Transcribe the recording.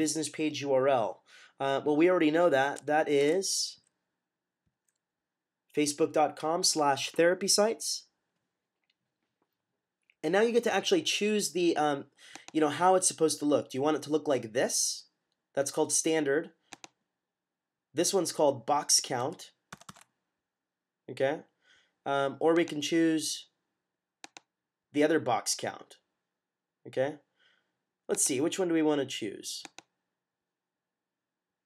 business page URL. Well, we already know that. That is facebook.com/therapy-sites. And now you get to actually choose the, how it's supposed to look. Do you want it to look like this? That's called standard. This one's called box count. Okay. Or we can choose the other box count. Okay. Let's see, which one do we want to choose?